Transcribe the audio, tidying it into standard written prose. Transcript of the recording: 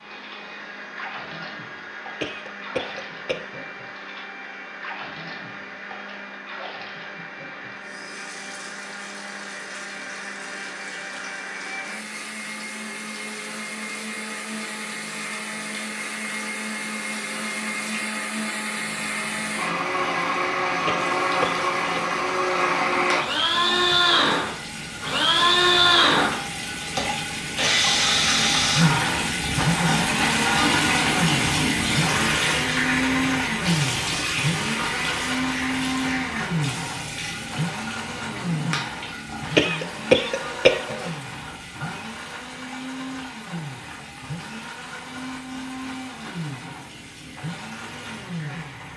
(no speech)